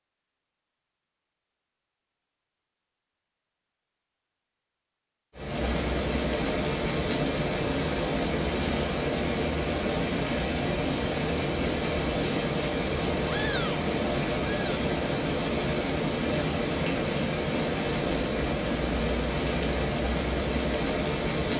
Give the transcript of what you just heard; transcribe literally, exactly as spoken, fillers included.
(no speech)